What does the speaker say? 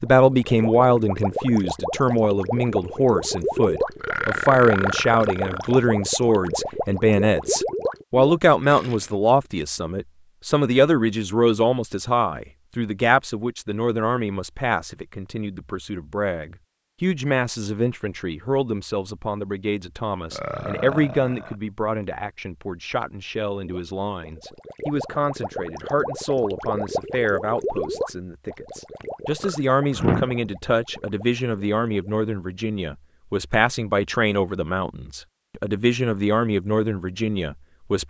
The battle became wild and confused, a turmoil of mingled horse and foot, of firing and shouting, and of glittering swords and bayonets. While Lookout Mountain was the loftiest summit, some of the other ridges rose almost as high, through the gaps of which the Northern army must pass if it continued the pursuit of Bragg. Huge masses of infantry hurled themselves upon the brigades of Thomas, and every gun that could be brought into action poured shot and shell into his lines. He was concentrated, heart and soul, upon this affair of outposts in the thickets. Just as the armies were coming into touch, a division of the Army of Northern Virginia was passing by train over the mountains.